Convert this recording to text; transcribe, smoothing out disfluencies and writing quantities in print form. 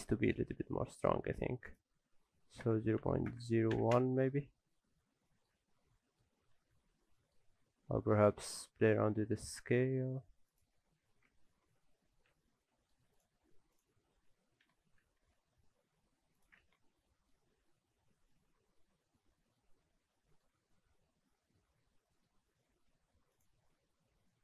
to be a little bit more strong, I think. So 0.01 maybe, or perhaps play around with the scale.